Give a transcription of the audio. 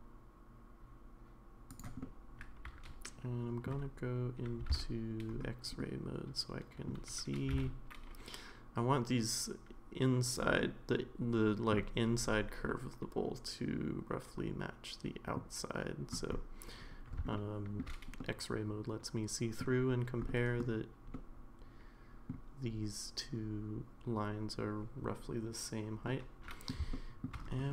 I'm gonna go into X-ray mode so I can see. I want these inside, the like inside curve of the bowl to roughly match the outside. So X-ray mode lets me see through and compare that these two lines are roughly the same height. And